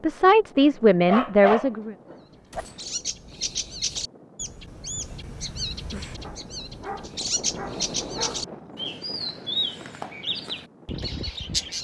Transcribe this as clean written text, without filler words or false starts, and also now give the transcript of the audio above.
Besides these women, there was a group.